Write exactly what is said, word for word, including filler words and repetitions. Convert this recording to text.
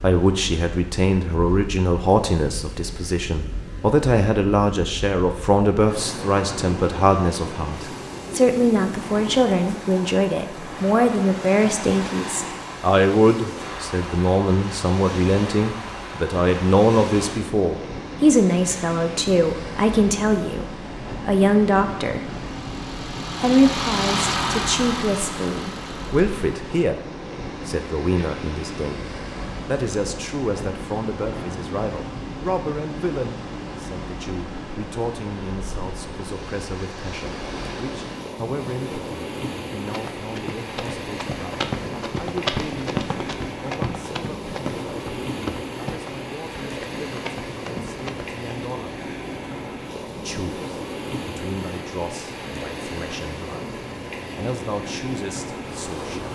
by which she had retained her original haughtiness of disposition, or that I had a larger share of Front de Boeuf's thrice-tempered hardness of heart. Certainly not the four children, who enjoyed it more than the barest dainties. I would, said the Norman, somewhat relenting, that I had known of this before. He's a nice fellow, too, I can tell you. A young doctor. Henry paused to chew blissfully. Wilfrid, here, said Rowena in disdain. That is as true as that Front de Boeuf is his rival. Robber and villain, said the Jew, retorting the insults of his oppressor with passion, which, however, it had been now found impossible to doubt. I would really for one silver penny of England, unless my daughter is delivered to me and slaved and honor. Choose between thy dross and thy flesh and blood, and as thou choosest, so shall